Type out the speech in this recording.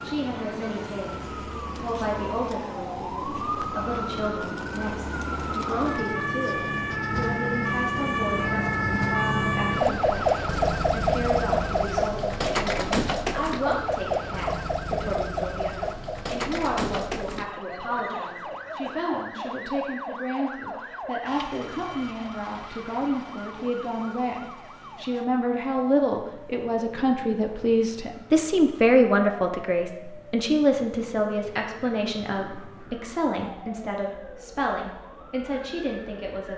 She had as many tales, told by the older people, of little children, yes, and grown people too, who had been cast on board after the birth and carried off to be sold to the I won't take it back, retorted Sylvia. And you are the one who will have to apologize. She felt she had taken for granted that after accompanying Ralph to Gardencourt he had gone away. She remembered how little it was a country that pleased him. This seemed very wonderful to Grace, and she listened to Sylvia's explanation of excelling instead of spelling, and said she didn't think it was a